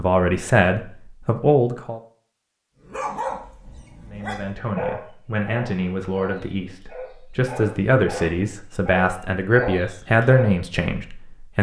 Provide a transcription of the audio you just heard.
I've already said, of old called the name of Antonia, when Antony was lord of the East, just as the other cities, Sebaste and Agrippius, had their names changed.